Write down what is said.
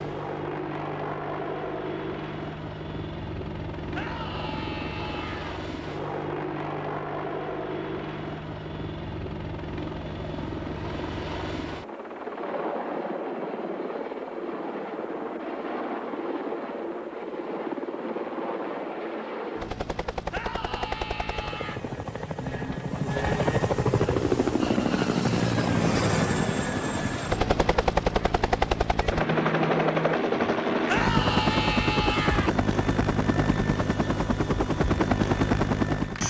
(no speech)